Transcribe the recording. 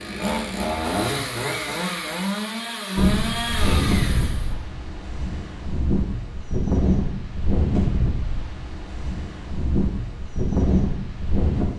(no speech)